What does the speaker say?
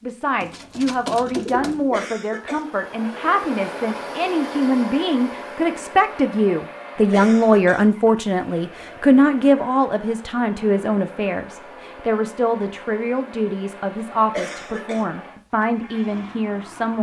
Besides, you have already done more for their comfort and happiness than any human being could expect of you. The young lawyer, unfortunately, could not give all of his time to his own affairs. There were still the trivial duties of his office to perform. Find even here someone